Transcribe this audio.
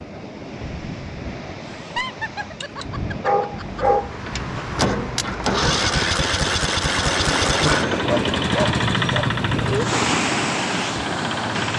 (no speech)